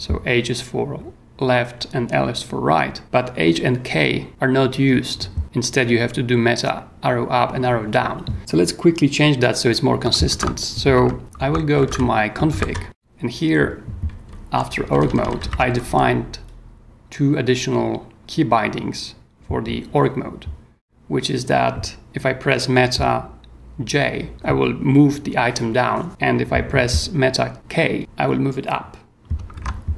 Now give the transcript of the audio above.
So H is for left and L is for right. But H and K are not used. Instead, you have to do meta arrow up and arrow down. So let's quickly change that so it's more consistent. So I will go to my config, and here after org mode, I defined 2 additional key bindings for the org mode, which is that if I press meta J, I will move the item down, and if I press meta K, I will move it up.